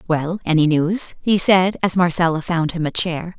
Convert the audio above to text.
"Well, any news?" he said as Marcella found him a chair.